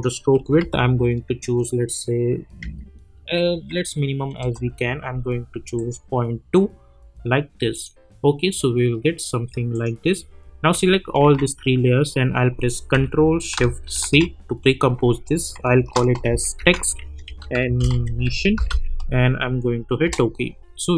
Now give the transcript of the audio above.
stroke width, I'm going to choose, let's say let's minimum as we can. I'm going to choose 0.2 like this. Okay, so we will get something like this. Now select all these 3 layers and I'll press Ctrl+Shift+C to pre-compose this. I'll call it as text animation and I'm going to hit OK. So